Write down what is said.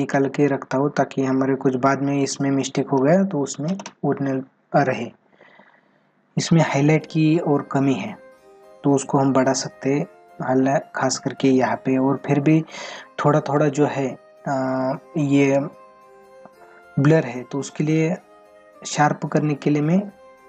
निकाल के रखता हूँ ताकि हमारे कुछ बाद में इसमें मिस्टेक हो गया तो उसमें ओरिजिनल रहे। इसमें हाईलाइट की और कमी है तो उसको हम बढ़ा सकते हैं, खास करके यहाँ पे। और फिर भी थोड़ा थोड़ा जो है ये ब्लर है तो उसके लिए शार्प करने के लिए मैं